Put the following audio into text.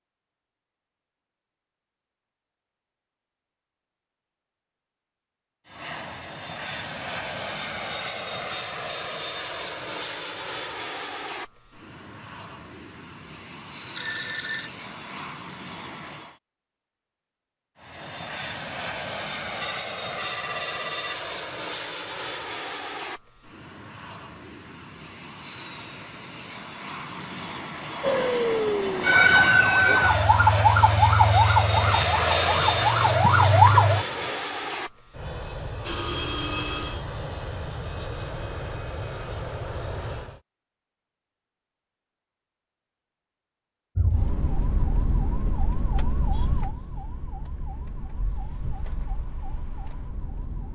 (no speech)